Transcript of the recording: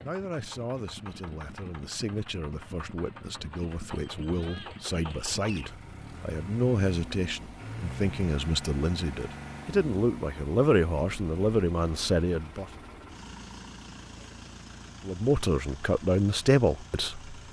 Now that I saw the Smeaton letter and the signature of the first witness to Gilverthwaite's will side by side, I had no hesitation in thinking as Mr. Lindsay did. He didn't look like a livery horse, and the liveryman said he had bought the motors and cut down the stable.